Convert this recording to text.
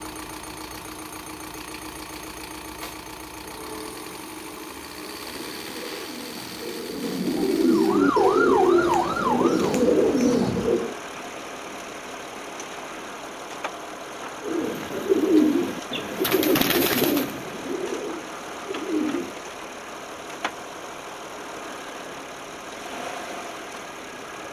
(no speech)